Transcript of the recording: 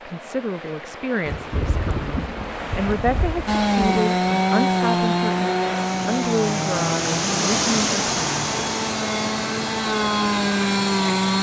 considerable experience of this kind, and Rebecca had succeeded in unstopping her ears, ungluing her eyes, and loosening her tongue.